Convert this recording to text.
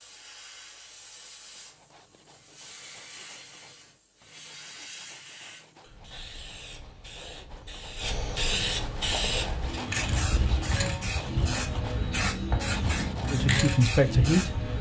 Just keep inspector heat.